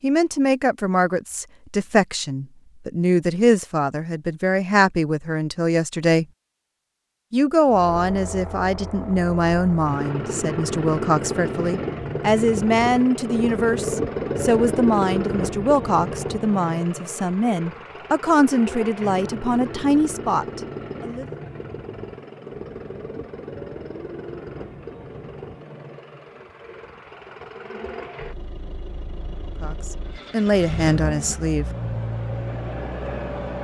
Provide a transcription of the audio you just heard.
He meant to make up for Margaret's defection, but knew that his father had been very happy with her until yesterday. "You go on as if I didn't know my own mind," said Mr. Wilcox fretfully. As is man to the universe, so was the mind of Mr. Wilcox to the minds of some men, a concentrated light upon a tiny spot. And laid a hand on his sleeve.